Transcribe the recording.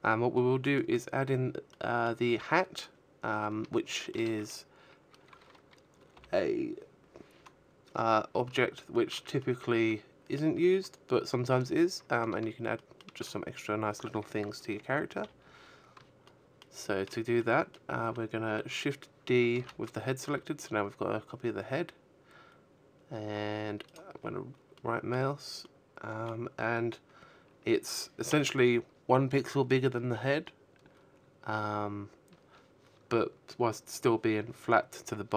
And what we will do is add in the hat, which is a object which typically isn't used, but sometimes is, and you can add just some extra nice little things to your character. So to do that, we're going to Shift D with the head selected, so now we've got a copy of the head, and I'm going to right mouse, and it's essentially 1 pixel bigger than the head, but whilst still being flat to the bottom.